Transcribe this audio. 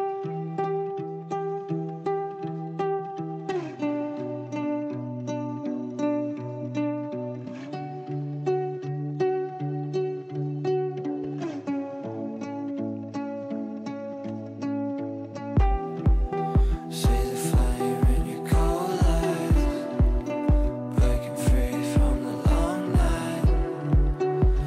(no speech)